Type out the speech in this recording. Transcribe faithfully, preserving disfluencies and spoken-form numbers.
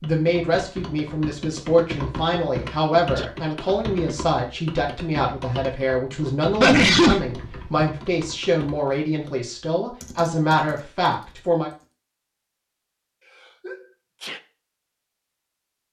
The maid rescued me from this misfortune, finally. However, on calling me aside, she decked me out with a head of hair, which was nonetheless becoming. My face shone more radiantly still. As a matter of fact, for my...